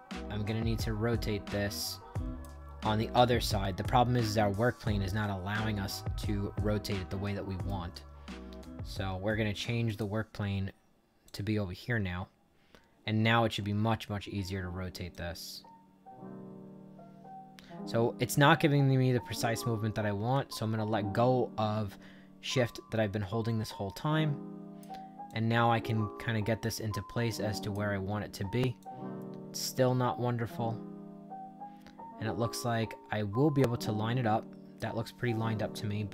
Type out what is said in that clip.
I'm gonna need to rotate this on the other side. The problem is our work plane is not allowing us to rotate it the way that we want. So we're gonna change the work plane to be over here now. And now it should be much, much easier to rotate this. So it's not giving me the precise movement that I want, so I'm going to let go of shift that I've been holding this whole time. And now I can kind of get this into place as to where I want it to be. It's still not wonderful. And it looks like I will be able to line it up. That looks pretty lined up to me.